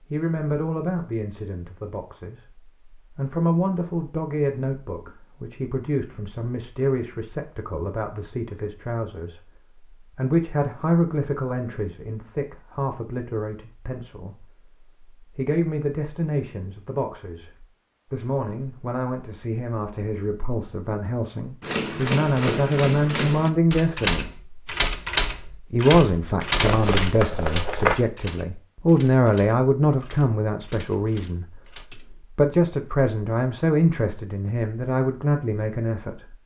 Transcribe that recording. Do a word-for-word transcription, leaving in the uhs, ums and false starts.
He remembered all about the incident of the boxes, and from a wonderful dog-eared notebook which he produced from some mysterious receptacle about the seat of his trousers, and which had hieroglyphical entries in thick, half-obliterated pencil, he gave me the destinations of the boxes. This morning, when I went to see him after his repulse of Van Helsing, his manner was that of a man commanding destiny. He was, in fact, commanding destiny, subjectively. Ordinarily, I would not have come without special reason, but just at present I am so interested in him that I would gladly make an effort.